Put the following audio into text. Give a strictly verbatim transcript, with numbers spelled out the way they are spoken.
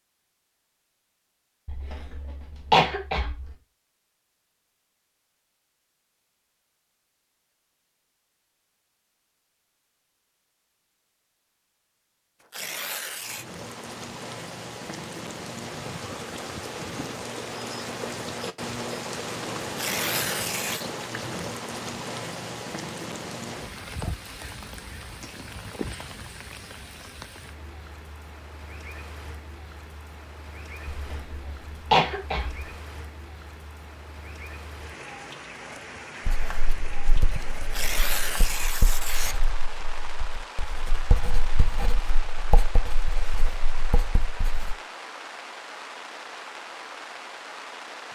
(no speech)